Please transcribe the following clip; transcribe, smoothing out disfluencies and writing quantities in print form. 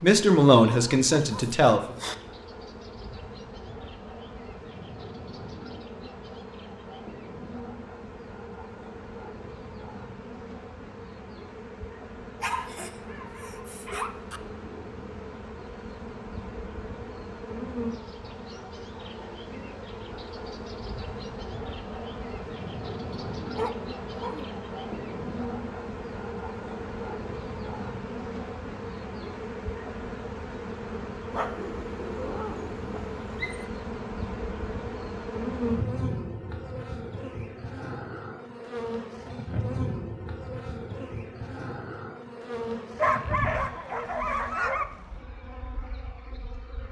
Mr. Malone has consented to tell.